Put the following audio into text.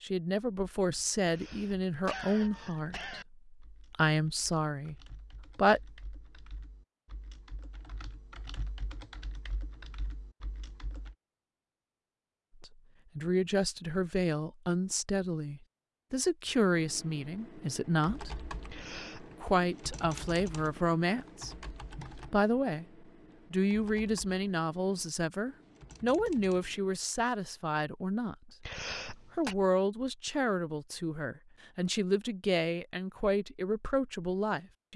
She had never before said, even in her own heart, "I am sorry." But and readjusted her veil unsteadily. This is a curious meeting, is it not? Quite a flavor of romance. By the way, do you read as many novels as ever? No one knew if she were satisfied or not. Her world was charitable to her, and she lived a gay and quite irreproachable life.